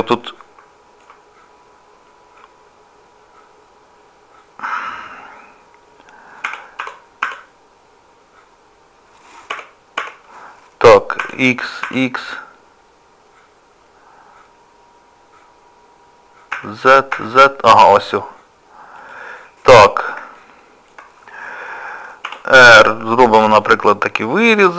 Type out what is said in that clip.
Тут так, x, z, ага, ось. Так. R, зробимо, наприклад, такі вирізи.